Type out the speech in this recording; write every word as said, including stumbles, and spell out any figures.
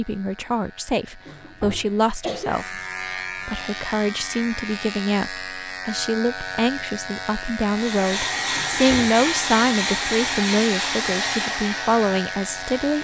keeping her charge safe, though she lost herself. But her courage seemed to be giving out, as she looked anxiously up and down the road, seeing no sign of the three familiar figures she had been following as steadily